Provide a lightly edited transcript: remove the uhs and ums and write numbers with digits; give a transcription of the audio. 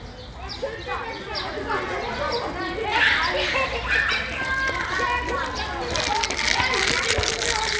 (no speech)